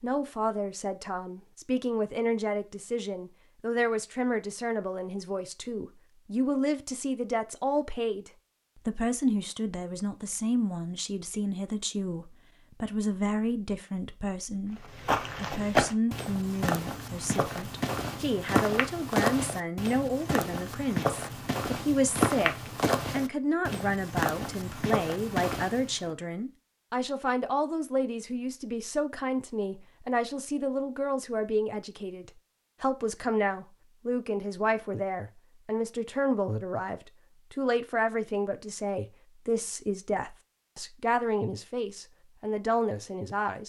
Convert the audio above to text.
"No, father," said Tom, speaking with energetic decision, though there was tremor discernible in his voice too. "You will live to see the debts all paid." The person who stood there was not the same one she had seen hitherto, but was a very different person. A person who knew her secret. He had a little grandson no older than the prince, but he was sick and could not run about and play like other children. "I shall find all those ladies who used to be so kind to me, and I shall see the little girls who are being educated." Help was come now. Luke and his wife were there, and Mr. Turnbull had arrived, too late for everything but to say, "This is death," gathering in his face, and the dullness in his eyes.